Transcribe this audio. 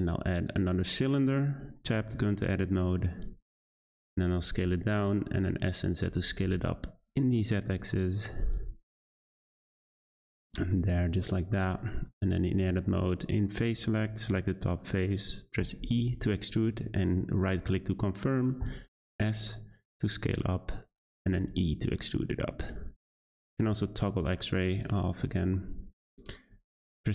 And I'll add another cylinder, tap the gun to edit mode, and then I'll scale it down, and then S and Z to scale it up in the Z axis. And there, just like that. And then in edit mode, in face select the top face, press E to extrude, and right click to confirm, S to scale up, and then E to extrude it up. You can also toggle X-ray off again.